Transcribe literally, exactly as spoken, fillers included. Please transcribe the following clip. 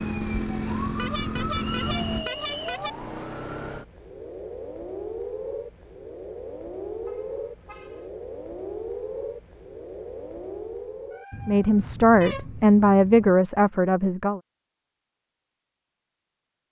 made him start, and by a vigorous effort of his gullet.